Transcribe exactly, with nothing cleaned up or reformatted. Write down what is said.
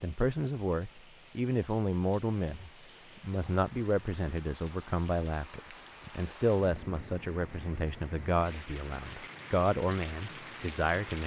and persons of worth, even if only mortal men, must not be represented as overcome by laughter, and still less must such a representation of the gods be allowed. God or man desire to